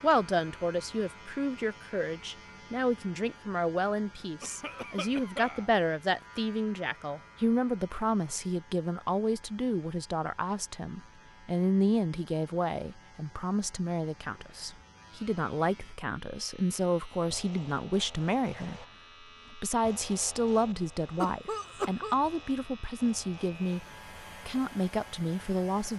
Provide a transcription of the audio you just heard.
Well done, Tortoise. You have proved your courage. Now we can drink from our well in peace, as you have got the better of that thieving jackal. He remembered the promise he had given always to do what his daughter asked him, and in the end he gave way, and promised to marry the Countess. He did not like the Countess, and so of course he did not wish to marry her. Besides, he still loved his dead wife, and all the beautiful presents you give me cannot make up to me for the loss of